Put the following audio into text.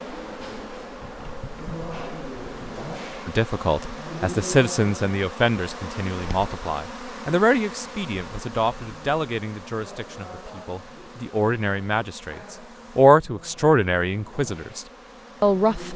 difficult, as the citizens and the offenders continually multiply, and the ready expedient was adopted of delegating the jurisdiction of the people to the ordinary magistrates, or to extraordinary inquisitors. Rough